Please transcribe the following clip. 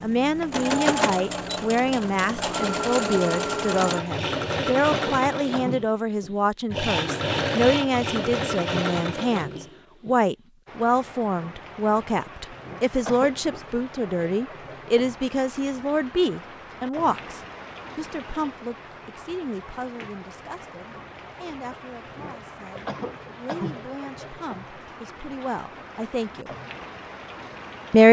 A man of medium height, wearing a mask and full beard, stood over him. Darrow quietly handed over his watch and purse, noting as he did so the man's hands, white, well-formed, well-kept. If his lordship's boots are dirty, it is because he is Lord B, and walks. Mr. Pump looked exceedingly puzzled and disgusted, and after a pause said, Lady Blanche Pump is pretty well, I thank you.